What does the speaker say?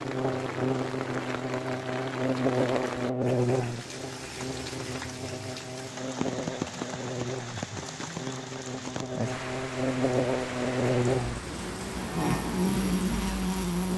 (no speech)